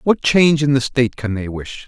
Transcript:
What change in the state can they wish?